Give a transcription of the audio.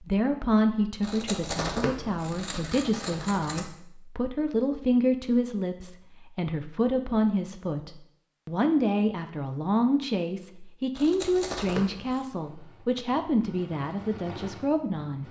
Thereupon he took her to the top of the tower, prodigiously high, put her little finger to his lips, and her foot upon his foot. One day, after a long chase, he came to a strange castle, which happened to be that of the Duchess Grognon.